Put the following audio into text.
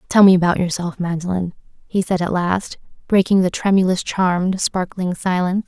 "Tell me about yourself, Magdalene," he said at last, breaking the tremulous, charmed, sparkling silence.